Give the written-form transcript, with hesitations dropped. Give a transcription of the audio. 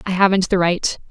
I haven't the right